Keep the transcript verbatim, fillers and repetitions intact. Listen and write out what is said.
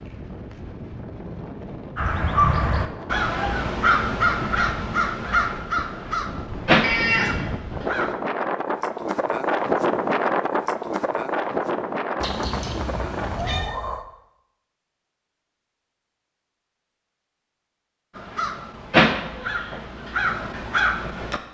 (no speech)